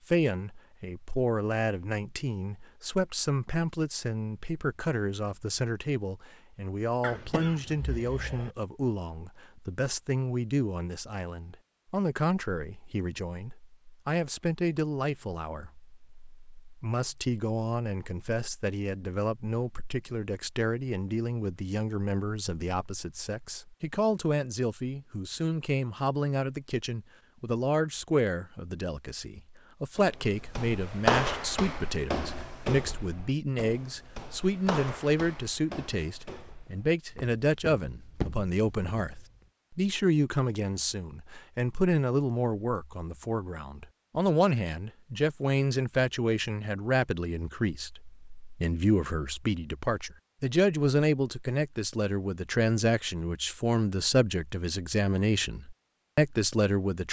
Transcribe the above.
Phaon, a poor lad of 19, swept some pamphlets and paper cutters off the center table, and we all plunged into the ocean of Oolong, the best thing we do on this island. "On the contrary," he rejoined, "I have spent a delightful hour." Must he go on and confess that he had developed no particular dexterity in dealing with the younger members of the opposite sex? He called to Aunt Zilphy, who soon came hobbling out of the kitchen with a large square of the delicacy, a flat cake made of mashed sweet potatoes, mixed with beaten eggs, sweetened and flavored to suit the taste, and baked in a Dutch oven upon the open hearth. "Be sure you come again soon, and put in a little more work on the foreground." On the one hand, Jeff Wayne's infatuation had rapidly increased, in view of her speedy departure. The judge was unable to connect this letter with the transaction which formed the subject of his examination.